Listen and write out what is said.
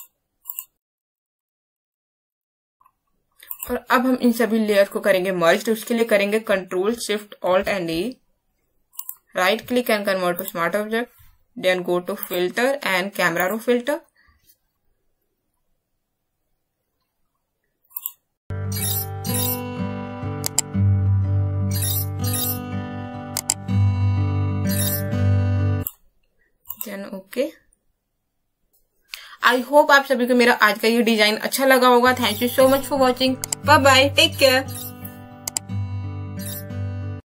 और अब हम इन सभी लेयर को करेंगे मर्ज। तो उसके लिए करेंगे control shift alt and E, right click and convert to smart object, then go to filter and camera row filter. Then okay. I hope आप सभी को मेरा आज का ये डिजाइन अच्छा लगा होगा। Thank you so much for watching. Bye bye, take care.